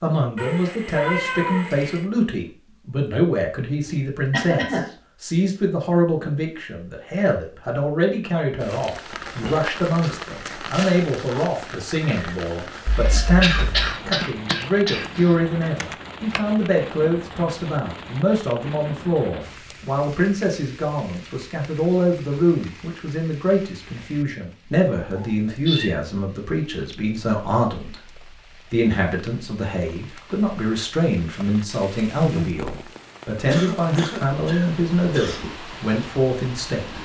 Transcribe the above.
Among them was the terror-stricken face of Looty, but nowhere could he see the princess. Seized with the horrible conviction that Harelip had already carried her off, he rushed amongst them, unable for wrath to sing anymore, but stamping, cutting with greater fury than ever. He found the bedclothes tossed about, and most of them on the floor, while the princess's garments were scattered all over the room, which was in the greatest confusion. Never had the enthusiasm of the preachers been so ardent. The inhabitants of the Hague could not be restrained from insulting Albeville, attended by his family and his nobility, went forth in state,